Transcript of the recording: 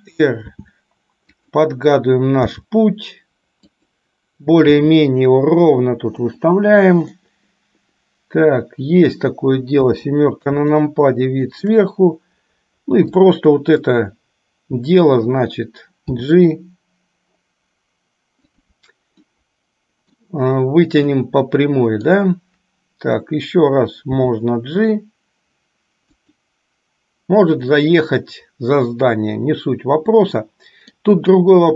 Подгадываем наш путь. Более-менее его ровно тут выставляем. Так, есть такое дело. Семерка на нампаде, вид сверху. Ну и просто вот это дело, значит, G. Вытянем по прямой, да? Так, еще раз можно G. Может заехать за здание, не суть вопроса. Тут другой вопрос.